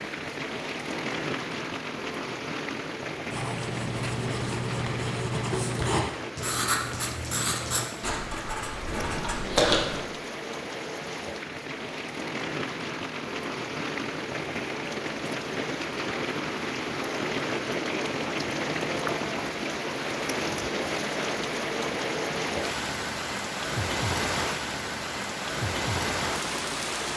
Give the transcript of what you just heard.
(no speech)